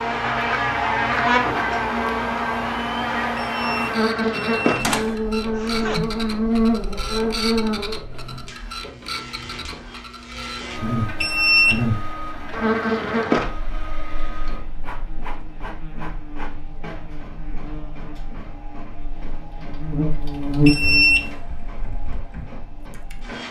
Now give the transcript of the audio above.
(no speech)